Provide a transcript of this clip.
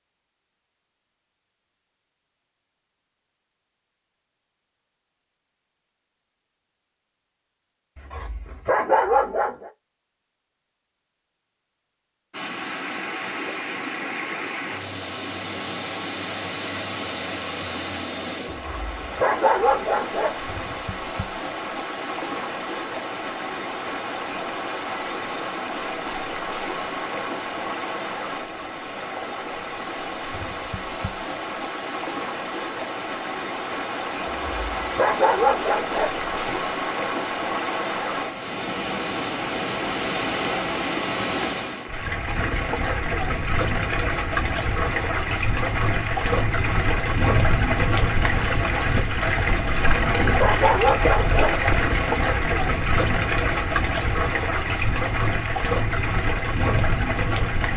(no speech)